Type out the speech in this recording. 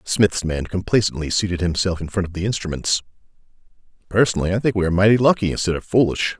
Smith's man complacently seated himself in front of the instruments. "Personally, I think we are mighty lucky instead of foolish,"